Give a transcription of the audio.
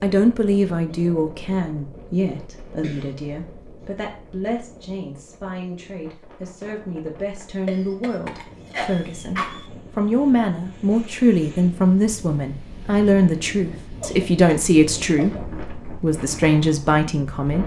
I don't believe I do or can yet, Alida dear, but that blessed Jane's spying trade has served me the best turn in the world. Ferguson, from your manner, more truly than from this woman, I learn the truth. If you don't see it's true, was the stranger's biting comment.